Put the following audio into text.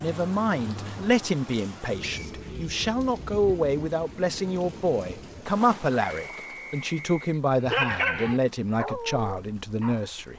Never mind, let him be impatient. You shall not go away without blessing your boy. Come up, Alaric." And she took him by the hand and led him like a child into the nursery.